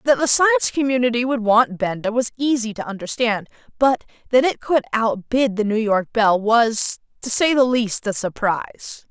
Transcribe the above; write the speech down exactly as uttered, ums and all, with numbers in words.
That the science community would want Benda was easy to understand, but that it could outbid the New York Bell was, to say the least, a surprise.